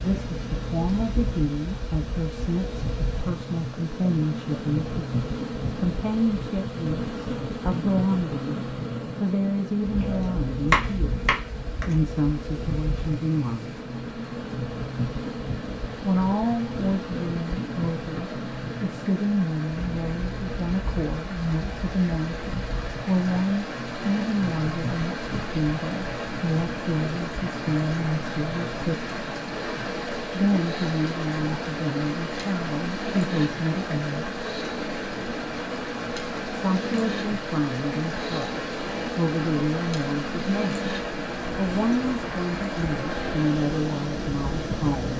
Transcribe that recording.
This was the formal beginning of her sense of personal companionship in the future. Companionship is of belonging, for there is even belonging here in some situations in life. When all was well over, the sitting women rose with one accord and went to the mantel, where one even lighted an extra candle and left Georgie to stand in Sylvia's kitchen. Then he went around to the hungry child, who hastened to eat. Something frowned and flushed over the real nerves of Maggie, for one was going to eat in an otherwise modest home,